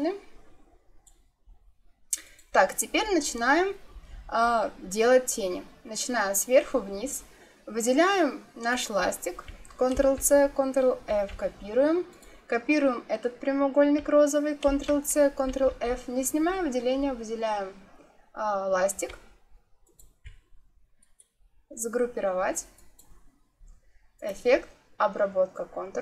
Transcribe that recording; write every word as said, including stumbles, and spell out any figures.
Так, теперь начинаем э, делать тени. Начинаем сверху вниз. Выделяем наш ластик. контрол-C, контрол-F, копируем. Копируем этот прямоугольник розовый. контрол-C, контрол-F. Не снимаем выделение, выделяем э, ластик. Загруппировать. Эффект. Обработка контура.